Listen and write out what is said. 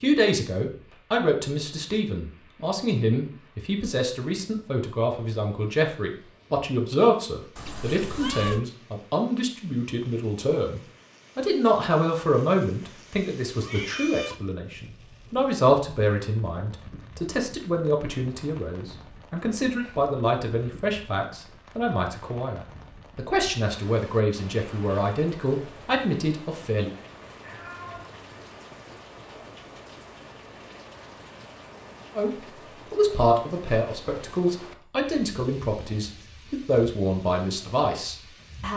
few days ago, I wrote to Mr. Stephen, asking him if he possessed a recent photograph of his Uncle Geoffrey. But he observed, sir, that it contains an undistributed middle term. I did not, however, for a moment think that this was the true explanation, and I resolved to bear it in mind, to test it when the opportunity arose, and consider it by the light of any fresh facts that I might acquire. The question as to whether Graves and Geoffrey were identical, I admitted of fairly was part of a pair of spectacles identical in properties with those worn by Mr. Weiss.